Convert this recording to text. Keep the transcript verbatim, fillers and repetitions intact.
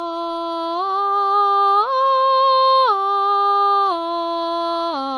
(no speech)